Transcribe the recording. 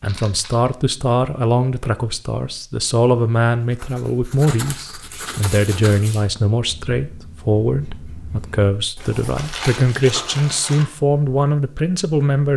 And from star to star, along the track of stars, the soul of a man may travel with more ease, and there the journey lies no more straight forward, but curves to the right. The Gun Christians soon formed one of the principal members